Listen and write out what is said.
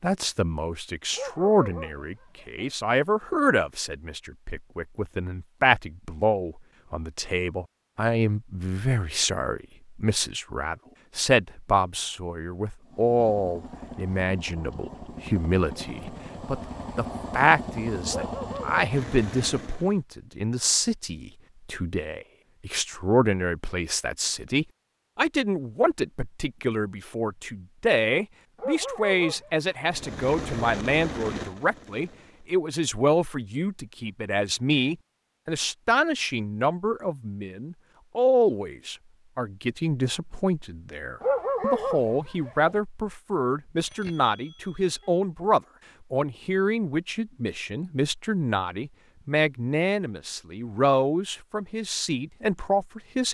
"That's the most extraordinary case I ever heard of," said Mr. Pickwick, with an emphatic blow on the table. "I am very sorry, Mrs. Rattle," said Bob Sawyer with all imaginable humility, "but the fact is that I have been disappointed in the city today. Extraordinary place, that city. I didn't want it particular before today. Leastways, as it has to go to my landlord directly, it was as well for you to keep it as me. An astonishing number of men always are getting disappointed there. On the whole, he rather preferred Mr. Noddy to his own brother, on hearing which admission Mr. Noddy magnanimously rose from his seat and proffered his